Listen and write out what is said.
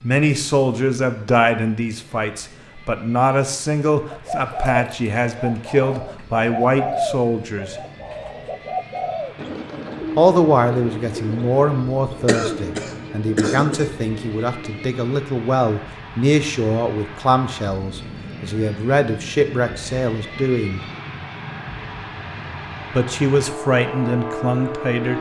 Many soldiers have died in these fights, but not a single Apache has been killed by white soldiers. All the while he was getting more and more thirsty, and he began to think he would have to dig a little well near shore with clamshells, as he had read of shipwrecked sailors doing. But she was frightened and clung tighter